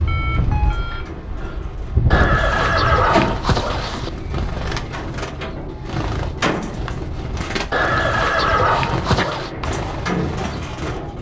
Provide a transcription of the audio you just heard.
(no speech)